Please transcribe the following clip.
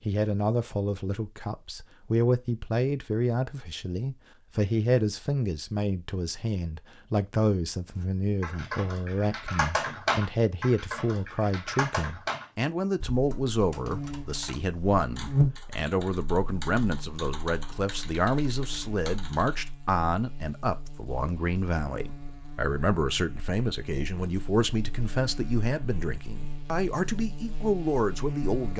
He had another full of little cups, wherewith he played very artificially, for he had his fingers made to his hand, like those of Minerva or Arachne, and had heretofore cried Treacle. And when the tumult was over, the sea had won, and over the broken remnants of those red cliffs the armies of Slid marched on and up the long green valley. I remember a certain famous occasion when you forced me to confess that you had been drinking. I are to be equal lords when the old